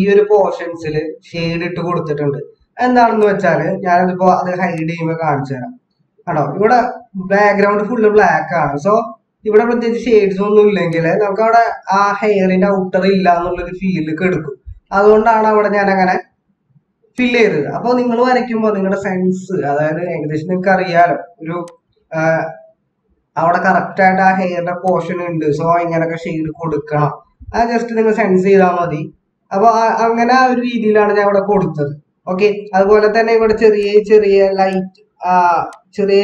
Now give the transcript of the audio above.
ഈ ഒരു പോർഷൻസിൽ ഷെയ്ഡ് ഇട്ട് കൊടുത്തിട്ടുണ്ട്. എന്താണെന്ന് വെച്ചാൽ ഞാനിപ്പോ അത് ഹൈഡ് ചെയ്യുമ്പോൾ കാണിച്ചു തരാം. കേട്ടോ, ഇവിടെ ബാക്ക്ഗ്രൗണ്ട് ഫുള്ള് ബ്ലാക്ക് ആണ്. സോ ഇവിടെ പ്രത്യേകിച്ച് ഷെയ്ഡ്സ് ഒന്നും ഇല്ലെങ്കിൽ നമുക്ക് അവിടെ ആ ഹെയറിന്റെ ഔട്ടർ ഇല്ല എന്നുള്ളൊരു ഫീലൊക്കെ എടുക്കും. അതുകൊണ്ടാണ് അവിടെ ഞാൻ അങ്ങനെ ഫിൽ ചെയ്തത്. അപ്പോൾ നിങ്ങൾ വരയ്ക്കുമ്പോൾ നിങ്ങളുടെ സെൻസ്, അതായത് ഏകദേശം നിങ്ങൾക്ക് അറിയാലോ ഒരു അവിടെ കറക്റ്റായിട്ട് ആ ഹെയറിന്റെ പോർഷൻ ഉണ്ട്. സോ ഇങ്ങനെയൊക്കെ ഷെയ്ഡ് കൊടുക്കണം. അത് ജസ്റ്റ് നിങ്ങൾ സെൻസ് ചെയ്താൽ മതി. അപ്പൊ അങ്ങനെ ആ ഒരു രീതിയിലാണ് ഞാൻ ഇവിടെ കൊടുത്തത്. ഓക്കെ, അതുപോലെ തന്നെ ഇവിടെ ചെറിയ ചെറിയ ലൈറ്റ് ചെറിയ